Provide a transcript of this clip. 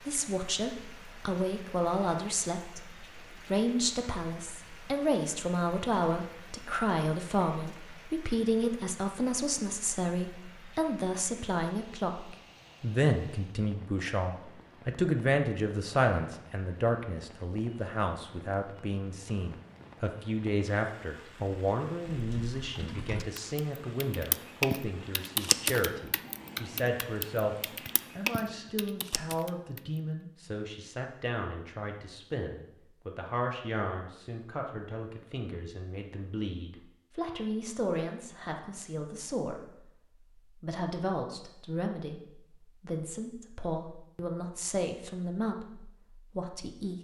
This watcher, awake while all others slept, ranged the palace and raised from hour to hour the cry of the farmer, repeating it as often as was necessary, and thus applying a clock. Then, continued Bouchard, I took advantage of the silence and the darkness to leave the house without being seen. A few days after, a wandering musician began to sing at the window, hoping to receive charity. She said to herself, "Am I still in the power of the demon?" So she sat down and tried to spin, but the harsh yarn soon cut her delicate fingers and made them bleed. Flattering historians have concealed the sore, but have divulged the remedy. Vincent Paul will not say from the mud what he eats.